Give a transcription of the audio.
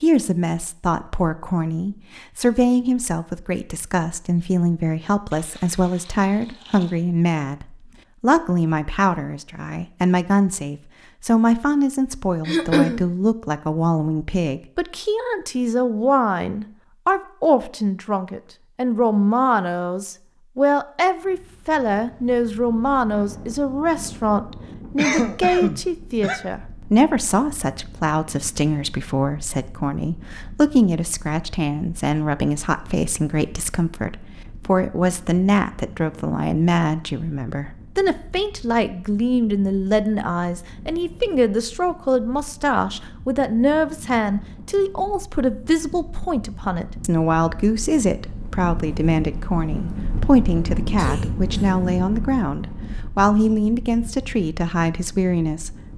Here's a mess, thought poor Corny, surveying himself with great disgust and feeling very helpless, as well as tired, hungry, and mad. Luckily, my powder is dry and my gun safe, so my fun isn't spoiled, though I do look like a wallowing pig. But Chianti's a wine. I've often drunk it. And Romano's, well, every fella knows Romano's is a restaurant near the Gaiety Theatre. Never saw such clouds of stingers before, said Corny, looking at his scratched hands and rubbing his hot face in great discomfort, for it was the gnat that drove the lion mad, you remember. Then a faint light gleamed in the leaden eyes, and he fingered the straw-colored moustache with that nervous hand till he almost put a visible point upon it. "It's no wild goose, is it?" proudly demanded Corny, pointing to the cat, which now lay on the ground, while he leaned against a tree to hide his weariness,